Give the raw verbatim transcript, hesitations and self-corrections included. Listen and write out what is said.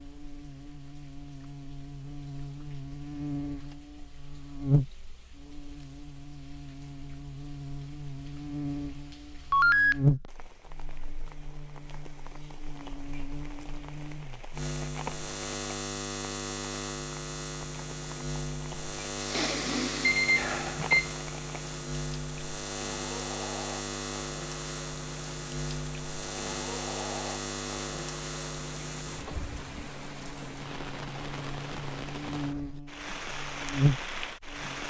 (no speech)